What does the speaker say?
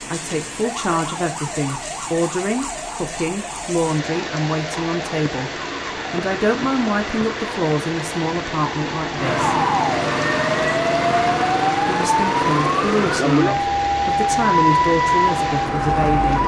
I take full charge of everything, ordering, cooking, laundry and waiting on table. And I don't mind wiping up the floors in a small apartment like this. He was thinking, curiously enough, of the time when his daughter Elizabeth was a baby.